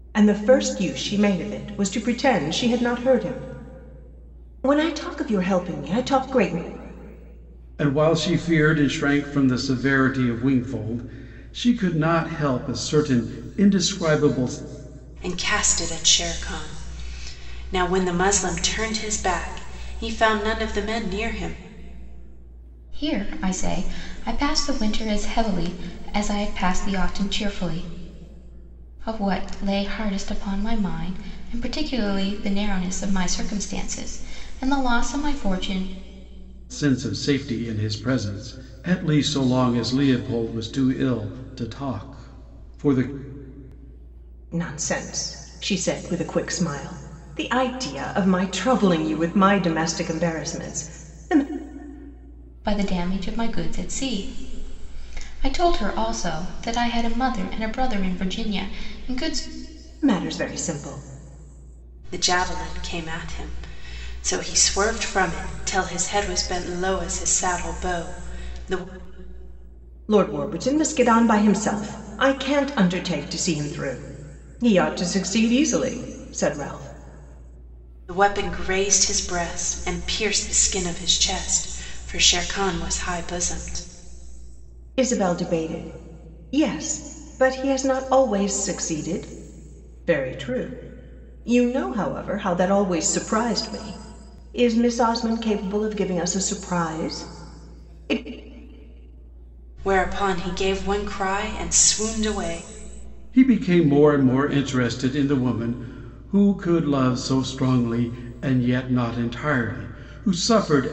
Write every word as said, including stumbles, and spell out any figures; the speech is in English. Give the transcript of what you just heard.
and the first use she made of it was to pretend she had not heard him. "When I talk of your helping me, I talk greatly." And while she feared and shrank from the severity of Wingfold, she could not help a certain indescribable and cast it at Shere Khan. Now when the Moslem turned his back, he found none of the men near him. Here, I say, I passed the winter as heavily as I had passed the autumn cheerfully. Of what lay hardest upon my mind, and particularly the narrowness of my circumstances, and the loss of my fortune, sense of safety in his presence, at least so long as Leopold was too ill to talk. For the "Nonsense," she said with a quick smile. "The idea of my troubling you with my domestic embarrassments. The by the damage of my goods at sea." I told her also that I had a mother and a brother in Virginia, and goods. "Matters very simple." The javelin came at him, so he swerved from it till his head was bent low as his saddle bow. The Lord Warburton must get on by himself. I can't undertake to see him through. "He ought to succeed easily," said Ralph. The weapon grazed his breast and pierced the skin of his chest, for Shere Khan was high-bosomed. Isabel debated. "Yes, but he has not always succeeded." "Very true. You know, however, how that always surprised me. Is Miss Osmond capable of giving us a surprise?" It... Whereupon he gave one cry and swooned away. He became more and more interested in the woman who could love so strongly and yet not entirely, who suffered